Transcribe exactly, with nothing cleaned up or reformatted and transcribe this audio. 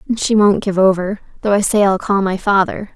She won't give over, though I say I'll call my father.